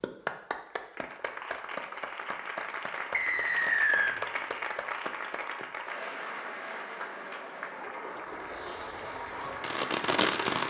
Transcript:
(no speech)